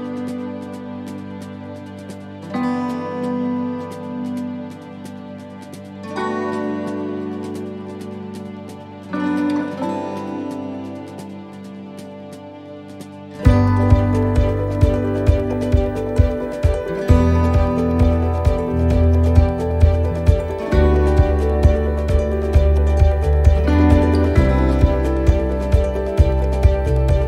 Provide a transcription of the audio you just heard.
(no speech)